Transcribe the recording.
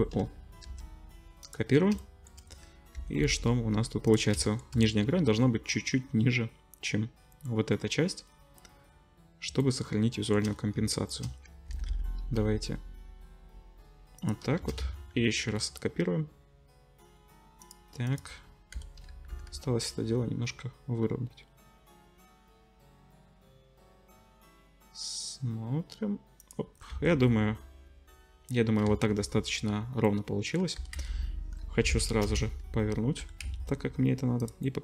О, копируем. И что у нас тут получается? Нижняя грань должна быть чуть-чуть ниже, чем вот эта часть, чтобы сохранить визуальную компенсацию. Давайте вот так вот. И еще раз откопируем. Так. Осталось это дело немножко выровнять. Смотрим. Оп. Я думаю, вот так достаточно ровно получилось. Хочу сразу же повернуть, так как мне это надо, и